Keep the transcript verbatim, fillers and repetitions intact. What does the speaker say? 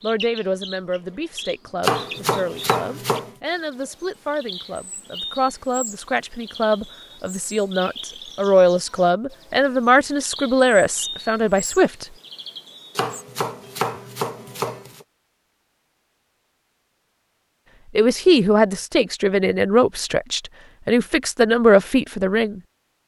Lord David was a member of the Beefsteak Club, the Shirley Club, and of the Split Farthing Club, of the Cross Club, the Scratchpenny Club, of the Sealed Knot, a Royalist club, and of the Martinus Scribbularis, founded by Swift. It was he who had the stakes driven in and ropes stretched, and who fixed the number of feet for the ring.